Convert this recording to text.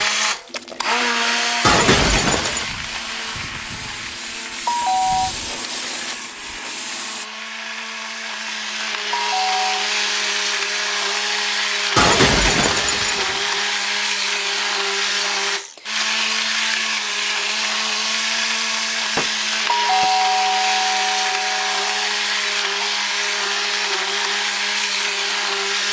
(no speech)